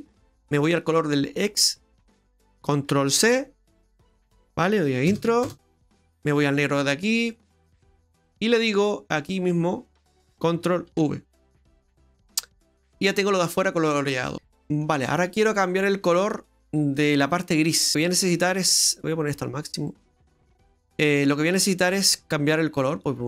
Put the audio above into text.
Me voy al color del X. Control C. Vale, doy a intro. Me voy al negro de aquí. Y le digo aquí mismo Control V. Y ya tengo lo de afuera coloreado. Vale, ahora quiero cambiar el color de la parte gris. Lo que voy a necesitar es... Voy a poner esto al máximo. Lo que voy a necesitar es cambiar el color.